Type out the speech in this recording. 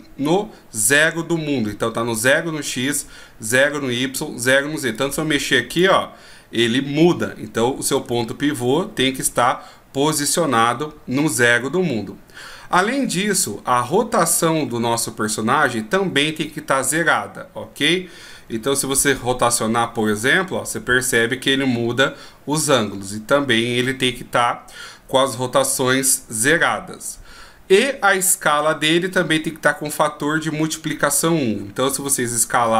no zero do mundo. Então tá no zero no X, zero no Y, zero no Z. Tanto se eu mexer aqui, ó, ele muda. Então o seu ponto pivô tem que estar posicionado no zero do mundo. Além disso, a rotação do nosso personagem também tem que estar zerada, ok? Então se você rotacionar, por exemplo, ó, você percebe que ele muda os ângulos. E também ele tem que estar com as rotações zeradas. E a escala dele também tem que estar com o fator de multiplicação 1. Então se vocês escalar